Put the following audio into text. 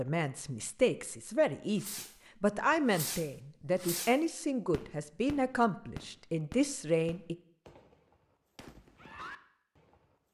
man's mistakes is very easy, but I maintain that if anything good has been accomplished in this reign, it